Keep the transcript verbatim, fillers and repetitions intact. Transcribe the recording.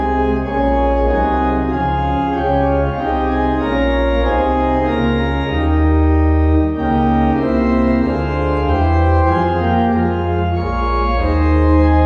(no speech)